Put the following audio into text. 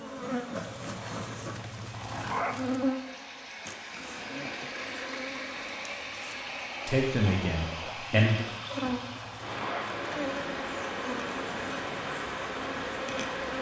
Take them again and